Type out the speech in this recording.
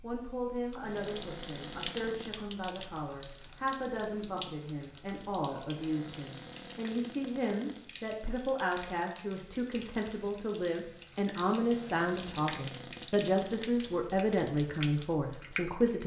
One pulled him, another pushed him, a third shook him by the collar, half a dozen buffeted him, and all abused him. And you see him, that pitiful outcast who was too contemptible to live. An ominous sound of talking. The justices were evidently coming forth.